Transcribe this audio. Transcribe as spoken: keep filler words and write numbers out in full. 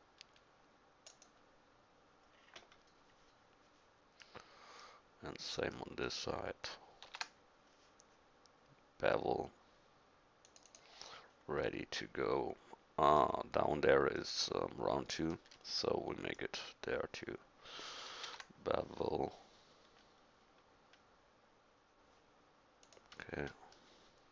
And same on this side. Bevel ready to go. Ah, down there is um, round two, so we make it there too. Bevel. Okay.